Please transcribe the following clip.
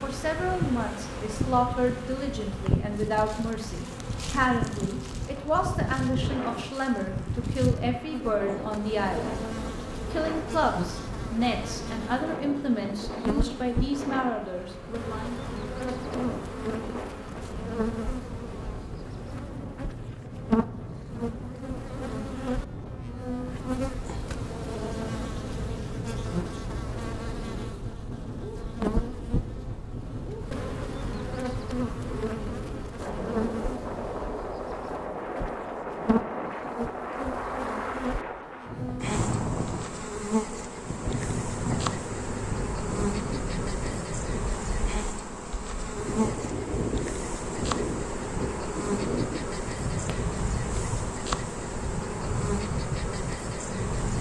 For several months they slaughtered diligently and without mercy. Apparently, it was the ambition of Schlemmer to kill every bird on the island. Killing clubs, nets, and other implements used by these marauders were